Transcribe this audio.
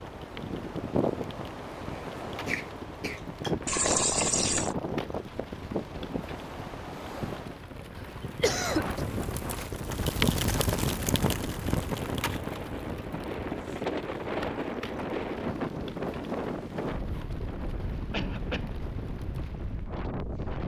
(no speech)